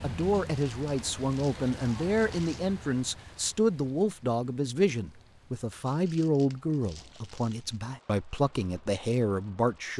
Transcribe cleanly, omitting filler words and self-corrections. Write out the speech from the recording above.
A door at his right swung open, and there in the entrance stood the wolf dog of his vision, with a 5-year-old girl upon its back. By plucking at the hair of Bart's